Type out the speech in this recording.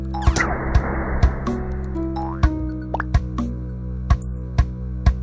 (no speech)